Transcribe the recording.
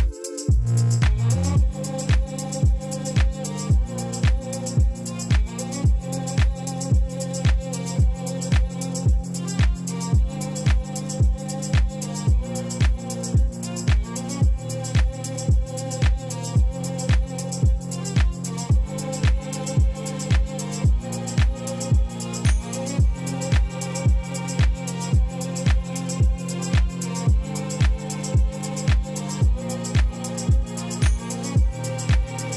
(no speech)